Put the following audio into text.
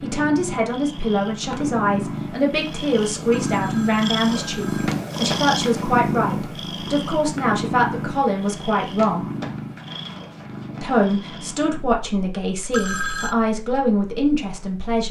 He turned his head on his pillow and shut his eyes, and a big tear was squeezed out and ran down his cheek, and she felt she was quite right, but of course now she felt that Colin was quite wrong. At home, stood watching the gay scene, her eyes glowing with interest and pleasure.